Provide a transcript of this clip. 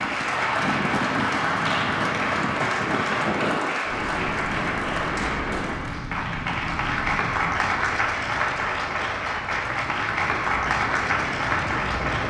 (no speech)